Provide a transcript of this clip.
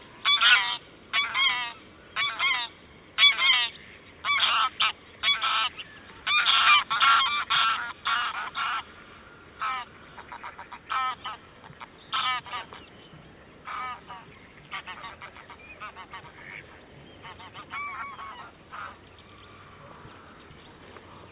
(no speech)